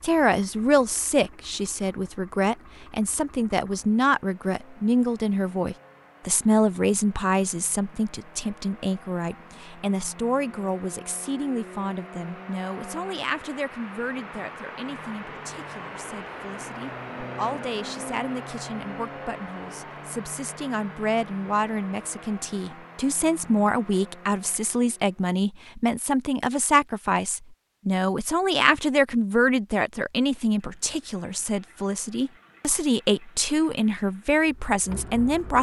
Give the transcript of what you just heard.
"Tara is real sick," she said with regret, and something that was not regret mingled in her voice. The smell of raisin pies is something to tempt an anchorite, and the Story Girl was exceedingly fond of them. "No, it's only after they're converted that they're anything in particular," said Felicity. All day she sat in the kitchen and worked buttonholes, subsisting on bread and water and Mexican tea. 2 cents more a week out of Cicely's egg money meant something of a sacrifice. "No, it's only after they're converted that they're anything in particular," said Felicity. Felicity ate 2 in her very presence and then brought